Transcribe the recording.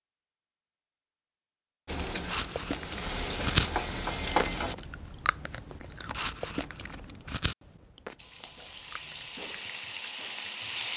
(no speech)